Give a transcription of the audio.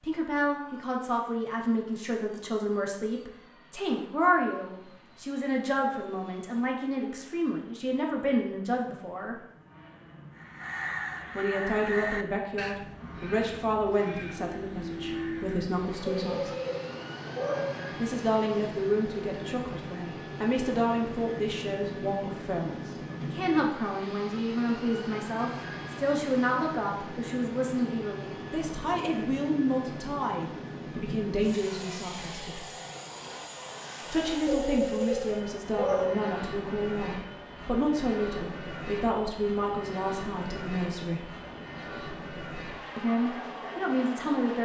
"Tinkerbell," he called softly, after making sure that the children were asleep. "Tink, where are you?" She was in a jug for the moment, and liking it extremely. She had never been in a jug before. When he had tied her up in the backyard, the wretched father went and sat in the passage, with his knuckles to his heart. Mrs. Darling left the room to get a chocolate for him, and Mr. Darling thought this showed want of firmness. "I can't help crowing, Wendy, when I'm pleased with myself." Still she would not look up, though she was listening eagerly. "This tie it will not tie." He became dangerously sarcastic. Touchy little thing for Mr. and Mrs. Darling and Nana to recall now, but not so little, if that was to be Michael's last night in the nursery. "Mum, you don't mean to tell me that there